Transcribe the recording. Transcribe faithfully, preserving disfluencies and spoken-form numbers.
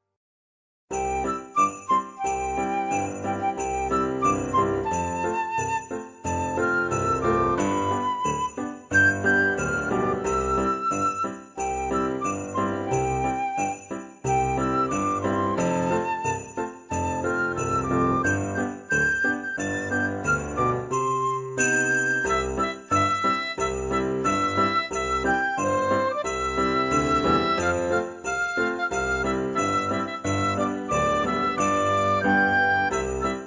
(no speech)